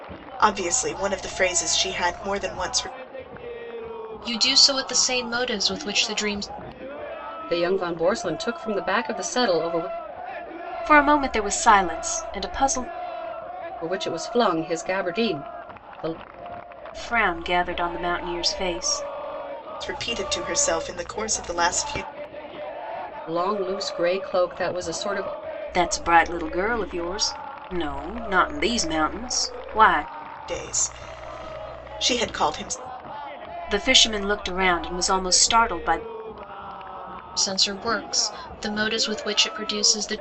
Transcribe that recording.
Obviously, one of the phrases she had more than once. You do so with the same motives with which the dreams... The young von Borselen took from the back of the settle over... For a moment there was silence, and a puzzled... For which it was flung his gabardine. The frown gathered on the mountaineer's face. Repeated to herself in the course of the last few... Long, loose gray cloak that was a sort of... That's a bright little girl of yours. No, not in these mountains. Why? Days. She had called him... The fisherman looked around and was almost startled by... Censor works, the motives with which it produces the